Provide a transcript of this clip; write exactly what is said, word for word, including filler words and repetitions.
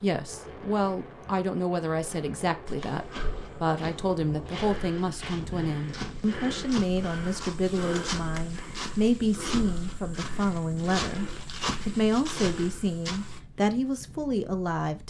Yes, well, I don't know whether I said exactly that, but I told him that the whole thing must come to an end. The impression made on Mister Bigelow's mind may be seen from the following letter. It may also be seen that he was fully alive